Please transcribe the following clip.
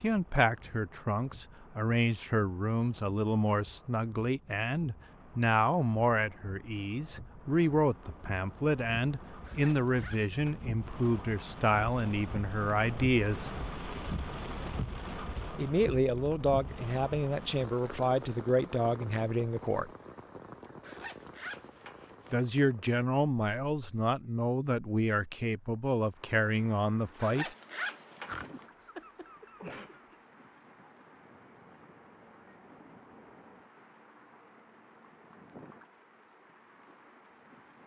She unpacked her trunks, arranged her rooms a little more snugly, and, now more at her ease, rewrote the pamphlet, and, in the revision, improved her style and even her ideas. Immediately, a little dog inhabiting that chamber replied to the great dog inhabiting the court. "Does your General Miles not know that we are capable of carrying on the fight?"